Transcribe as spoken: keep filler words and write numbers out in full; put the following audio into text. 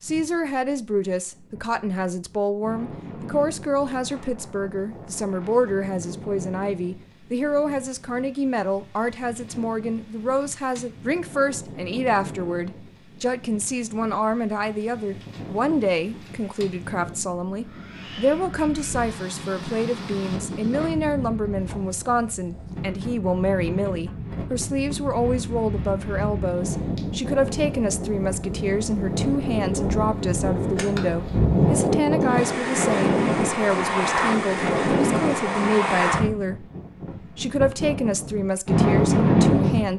Caesar had his Brutus, the cotton has its bollworm, the chorus girl has her Pittsburgher, the summer boarder has his poison ivy, the hero has his Carnegie medal, art has its Morgan, the rose has it drink first and eat afterward. Judkin seized one arm and I the other. One day, concluded Kraft solemnly, there will come to Cyphers for a plate of beans a millionaire lumberman from Wisconsin, and he will marry Millie. Her sleeves were always rolled above her elbows. She could have taken us three musketeers in her two hands and dropped us out of the window. His satanic eyes were the same, his hair was worse tangled, but his clothes had been made by a tailor. She could have taken us three musketeers in her two hands